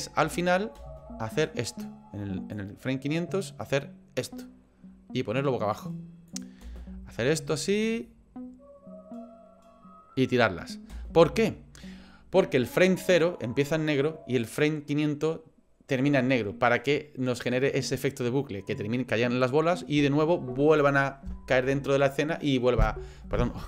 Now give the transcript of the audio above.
al final hacer esto. En el frame 500 hacer esto. Y ponerlo boca abajo. Hacer esto así. Y tirarlas. ¿Por qué? Porque el frame 0 empieza en negro y el frame 500 termina en negro, para que nos genere ese efecto de bucle, que termine, caigan las bolas y de nuevo vuelvan a caer dentro de la escena y vuelva, perdón,